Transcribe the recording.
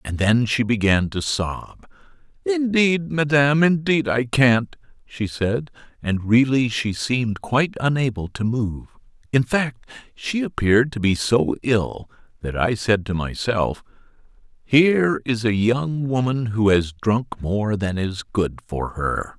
and then she began to sob. "Indeed, madame, indeed I can't," she said, and really she seemed quite unable to move. In fact, she appeared to be so ill that I said to myself, "Here is a young woman who has drunk more than is good for her."